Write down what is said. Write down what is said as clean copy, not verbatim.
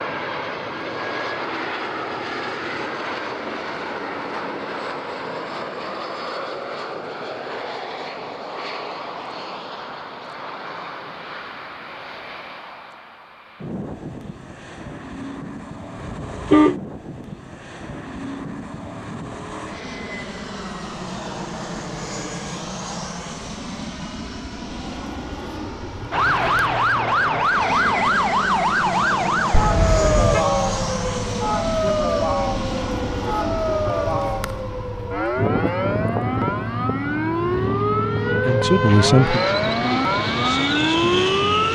Certainly some people